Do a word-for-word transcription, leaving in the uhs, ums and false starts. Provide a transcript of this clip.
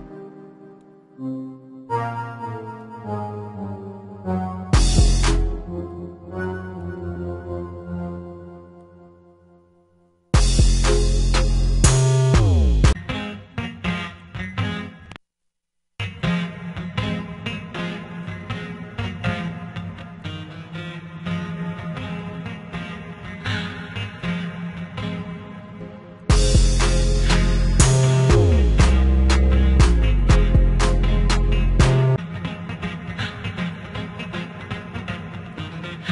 (no speech)